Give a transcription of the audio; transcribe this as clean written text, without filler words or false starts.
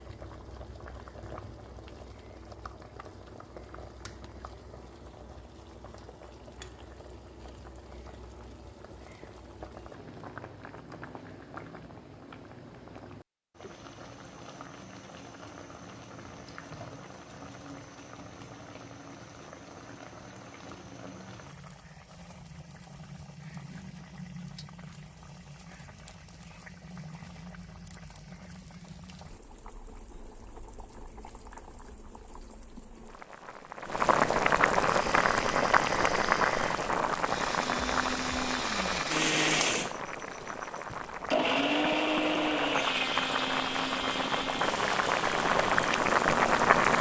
(no speech)